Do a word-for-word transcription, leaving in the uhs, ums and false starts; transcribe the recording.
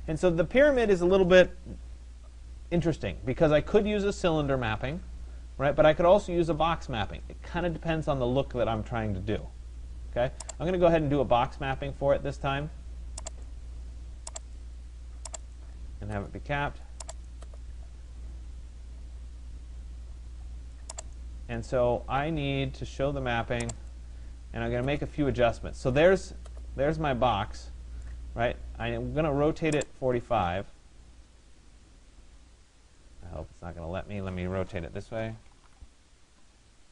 And so the pyramid is a little bit interesting because I could use a cylinder mapping, right? But I could also use a box mapping. It kind of depends on the look that I'm trying to do. Okay? I'm going to go ahead and do a box mapping for it this time and have it be capped. And so I need to show the mapping, and I'm going to make a few adjustments. So there's there's my box, right? I'm going to rotate it forty-five. I hope it's not going to let me. Let me rotate it this way.